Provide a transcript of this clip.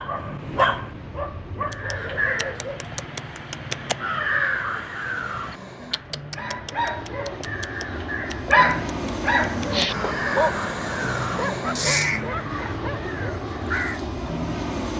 (no speech)